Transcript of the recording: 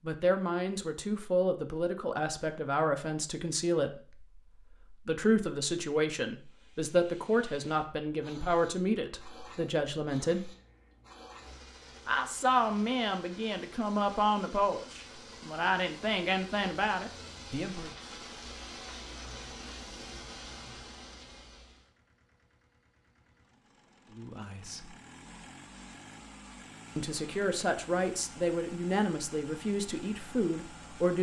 but their minds were too full of the political aspect of our offense to conceal it. The truth of the situation is that the court has not been given power to meet it, the judge lamented. I saw men begin to come up on the porch, but I didn't think anything about it. The Emperor. Blue eyes. To secure such rights, they would unanimously refuse to eat food or do